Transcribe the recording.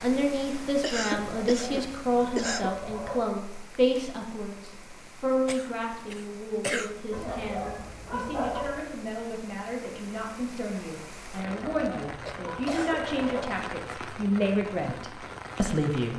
Underneath this ram, Odysseus curled himself and clung, face upwards, firmly grasping the wool with his hand. You seem determined to meddle with matters that do not concern you. I warn you that if you do not change your tactics, you may regret it. Let's leave you.